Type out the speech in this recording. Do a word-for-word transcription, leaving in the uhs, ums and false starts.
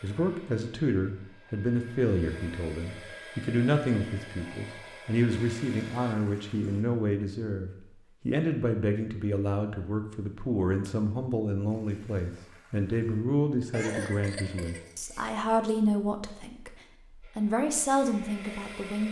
His work as a tutor had been a failure, he told him. He could do nothing with his pupils, and he was receiving honor which he in no way deserved. He ended by begging to be allowed to work for the poor in some humble and lonely place, and de Bérulle decided to grant his wish. I hardly know what to think, and very seldom think about the winged